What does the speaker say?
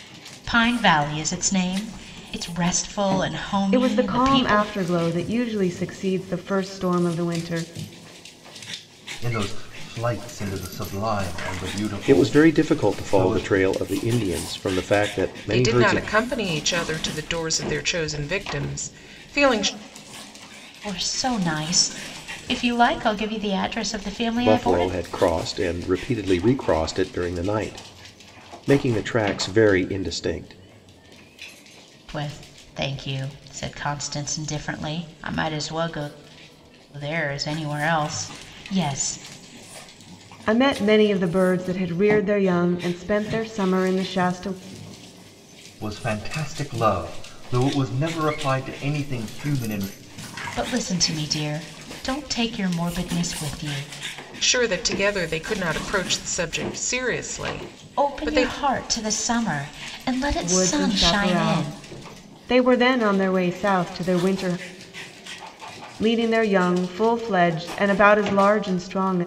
Pine Valley is its name. It's restful and homey. It was the calm afterglow that usually succeeds the first storm of the winter. In those flights into the sublime and the beautiful. It was very difficult to follow the trail of the Indians from the fact that many they did not accompany each other to the doors of their chosen victims. Feelings were so nice. If you like, I'll give you the address of the family Buffalo had crossed and repeatedly recrossed it during the night, making the tracks very indistinct. Thank you, said Constance indifferently. I might as well go there as anywhere else. Yes. I met many of the birds that had reared their young and spent their summer in the Shasta. Was fantastic love, though it was never applied to anything human in... But listen to me, dear. Don't take your morbidness with you. Sure that together they could not approach the subject seriously. Open your heart to the summer and let its sun shine in. They were then on their way south to their winter, leading their young, full-fledged, and about as large and strong